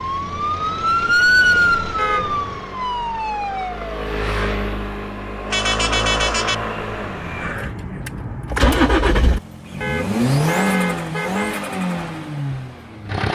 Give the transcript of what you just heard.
(no speech)